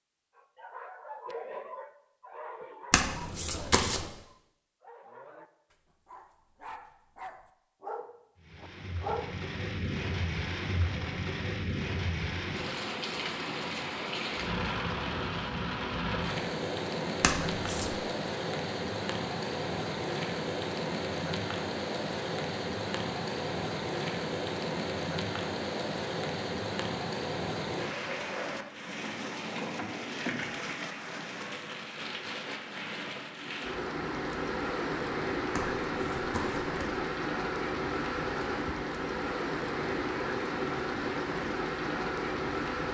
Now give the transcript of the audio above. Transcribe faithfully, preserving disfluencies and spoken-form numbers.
(no speech)